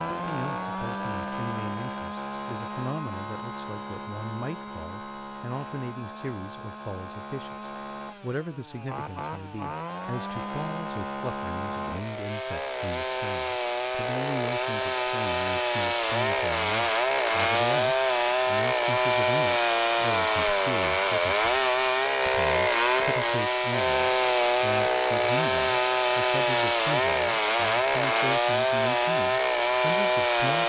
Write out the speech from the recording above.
Apart from the three main interests, is a phenomenon that looks like what one might call an alternating series or falls of fishes, whatever the significance may be. As to falls or flutterings of winged insects from the sky, the daily motions of time would seem explanatory enough. Nevertheless, in instances of image, there are some peculiar circumstances. Typical seasons, and with Hindu, the suburb of Punjab, on the 21st, 1918, hundreds of small